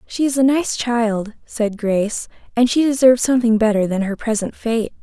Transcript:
"She's a nice child," said Grace, "and she deserves something better than her present fate."